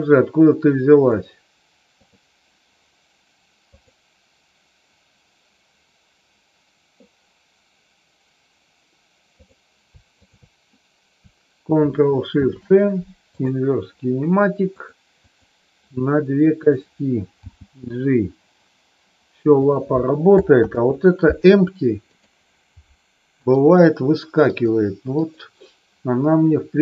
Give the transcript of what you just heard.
Откуда ты взялась? Ctrl-Shift-N, инверс кинематик на 2 кости G. Все, лапа работает, а вот это empty бывает выскакивает. Вот она мне в